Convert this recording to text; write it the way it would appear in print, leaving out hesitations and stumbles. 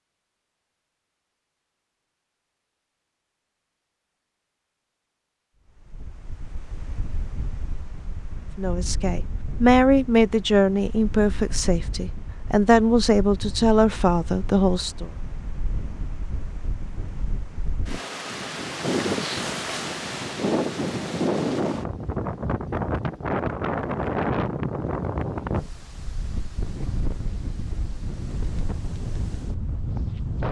No escape. Mary made the journey in perfect safety, and then was able to tell her father the whole story.